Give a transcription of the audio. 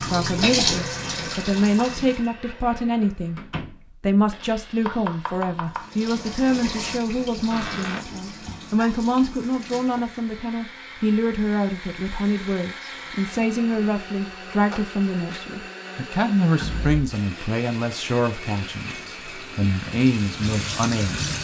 Parker beautiful, but they may not take an active part in anything. They must just look on forever. He was determined to show who was master in his life, and when commands could not draw Nanna from the kennel, he lured her out of it with honeyed words, and seizing her roughly, dragged her from the nursery. A cat never springs on her prey unless sure of catching it, when her aim is most unerring.